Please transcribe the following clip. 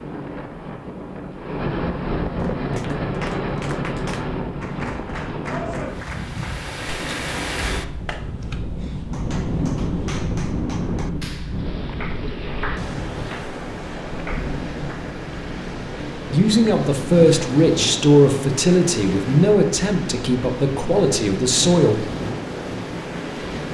Using up the first rich store of fertility with no attempt to keep up the quality of the soil.